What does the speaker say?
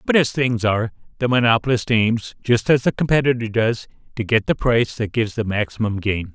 But as things are, the monopolist aims, just as the competitor does, to get the price that gives the maximum gain.